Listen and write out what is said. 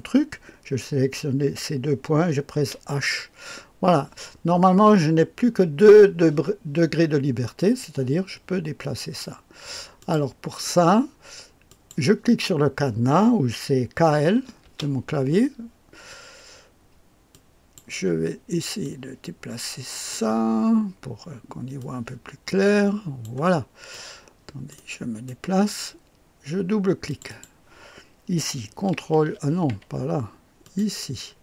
truc, je sélectionne ces 2 points, je presse H. Voilà, normalement je n'ai plus que 2 degrés de liberté, c'est-à-dire je peux déplacer ça. Alors pour ça, je clique sur le cadenas, où c'est KL de mon clavier. Je vais essayer de déplacer ça pour qu'on y voit un peu plus clair. Voilà. Attendez, je me déplace. Je double-clique. Ici, contrôle. Ah non, pas là. Ici.